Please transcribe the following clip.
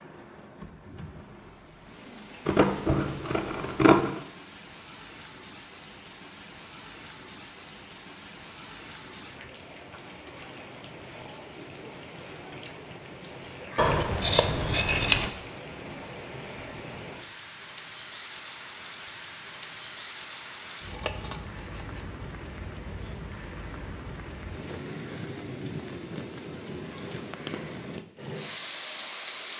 (no speech)